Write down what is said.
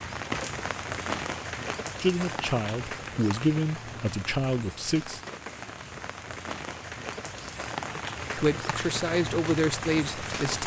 Choosing a child who was given as a child of 6, who had exercised over their slaves this